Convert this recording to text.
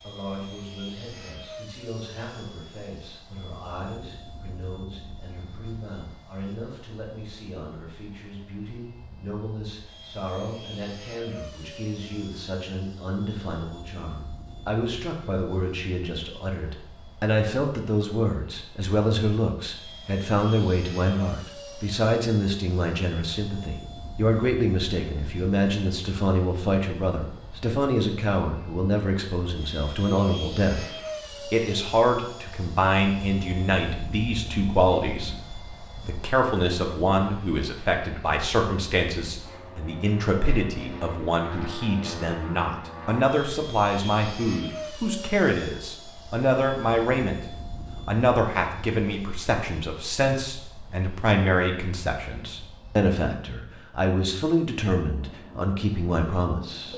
A large Elizabeth headset. Lucille's half of her face, but her eyes, her nose, and her pretty mouth are enough to let me see on her features beauty, nobleness, sorrow, and that candor which gives youth such an undefinable charm. I was struck by the words she had just uttered, and I felt that those words, as well as her looks, had found their way to my heart, besides enlisting my generous sympathy. You are greatly mistaken if you imagine that Steffani will fight your brother. Steffani is a coward who will never expose himself to an honorable death. It is hard to combine and unite these two qualities. The carefulness of one who is affected by circumstances and the intrepidity of one who heeds them not. Another supplies my food, whose care it is. Another my raiment. Another hath given me perceptions of sense and primary conceptions. Benefactor, I was fully determined on keeping my promise.